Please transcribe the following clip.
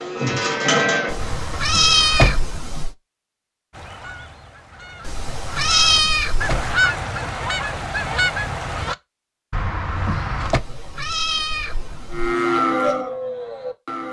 (no speech)